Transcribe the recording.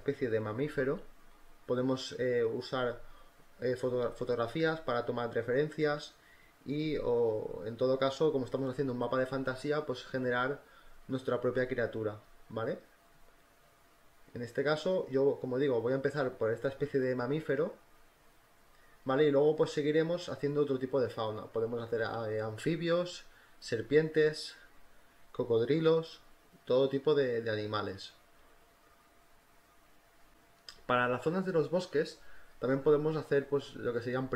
especie de mamífero. Podemos usar fotografías para tomar referencias y, o en todo caso, como estamos haciendo un mapa de fantasía, pues generar nuestra propia criatura, ¿vale? En este caso, yo, como digo, voy a empezar por esta especie de mamífero, ¿vale? Y luego pues seguiremos haciendo otro tipo de fauna. Podemos hacer anfibios, serpientes, cocodrilos, todo tipo de animales. Para las zonas de los bosques también podemos hacer pues lo que serían